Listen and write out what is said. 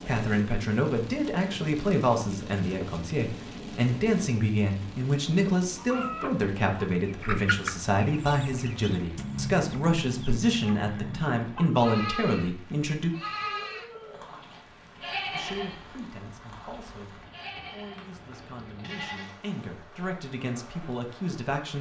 Catherine Petronova did actually play valses and the Éconcier, and dancing began, in which Nicholas still further captivated the provincial society by his agility. Discussed Russia's position at the time, involuntarily introduced showed pretense of falsehood or useless condemnation, anger directed against people accused of actions